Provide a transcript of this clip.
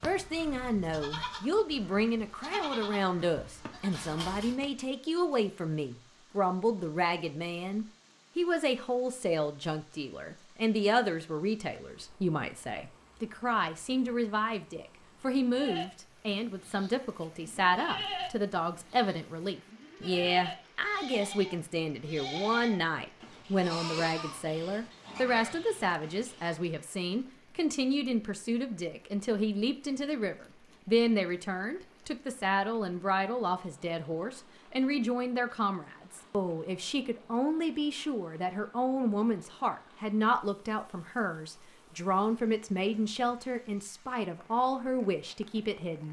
First thing I know, you'll be bringing a crowd around us, and somebody may take you away from me," grumbled the ragged man. He was a wholesale junk dealer, and the others were retailers, you might say. The cry seemed to revive Dick, for he moved, and with some difficulty sat up, to the dog's evident relief. "Yeah, I guess we can stand it here one night," went on the ragged sailor. The rest of the savages, as we have seen, continued in pursuit of Dick until he leaped into the river. Then they returned, took the saddle and bridle off his dead horse, and rejoined their comrades. Oh, if she could only be sure that her own woman's heart had not looked out from hers, drawn from its maiden shelter in spite of all her wish to keep it hidden.